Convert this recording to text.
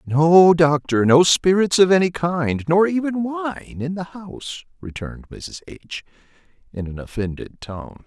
"No, doctor, no spirits of any kind, nor even wine in the house," returned Mrs. H., in an offended tone.